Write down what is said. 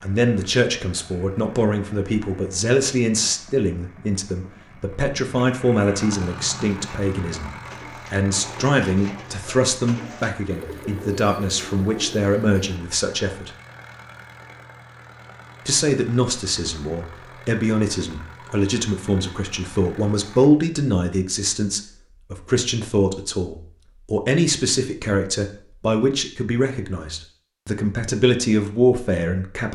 And then the church comes forward, not borrowing from the people, but zealously instilling into them the petrified formalities of an extinct paganism, and striving to thrust them back again into the darkness from which they are emerging with such effort. To say that Gnosticism or Ebionitism are legitimate forms of Christian thought, one must boldly deny the existence of Christian thought at all, or any specific character by which it could be recognised. The compatibility of warfare and